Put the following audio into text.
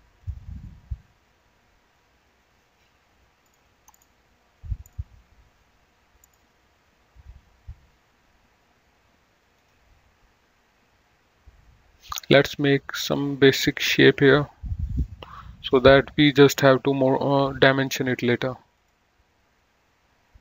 Let's make some basic shape here so that we just have to more dimension it later.